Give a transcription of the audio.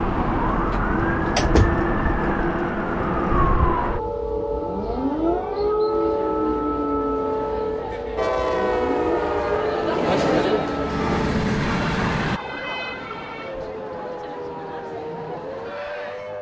(no speech)